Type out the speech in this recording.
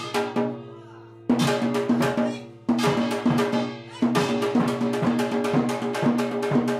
(no speech)